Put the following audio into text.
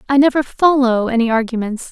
I never follow any arguments.